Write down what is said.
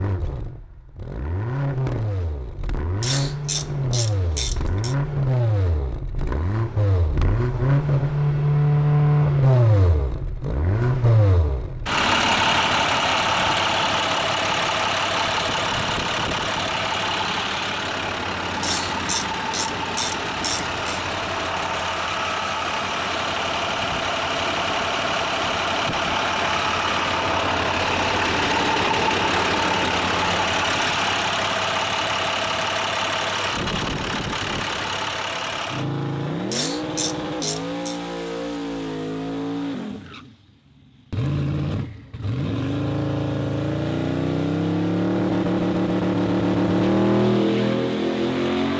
(no speech)